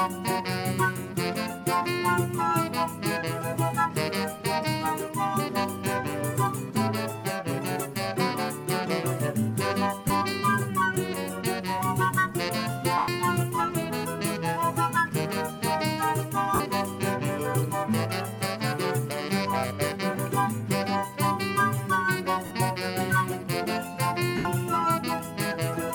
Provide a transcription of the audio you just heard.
(no speech)